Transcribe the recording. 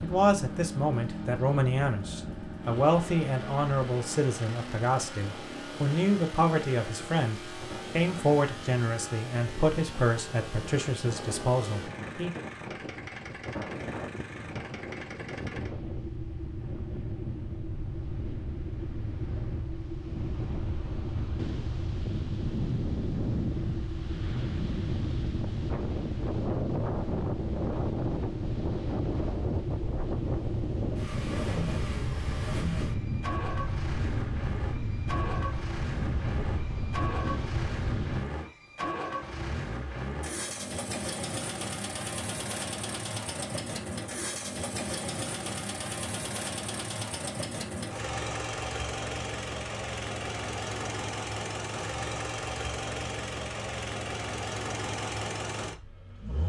It was at this moment that Romanianus, a wealthy and honorable citizen of Tagaste, who knew the poverty of his friend, came forward generously and put his purse at Patricius's disposal.